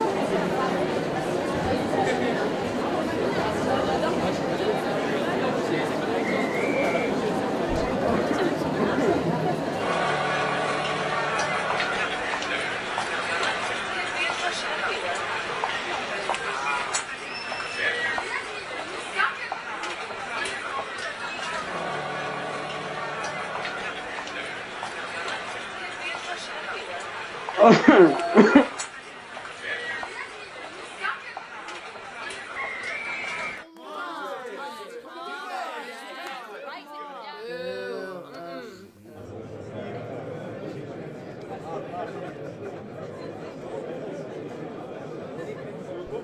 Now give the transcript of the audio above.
(no speech)